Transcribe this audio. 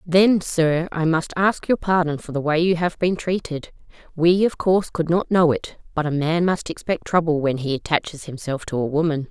"Then, sir, I must ask your pardon for the way you have been treated. We, of course, could not know it, but a man must expect trouble when he attaches himself to a woman."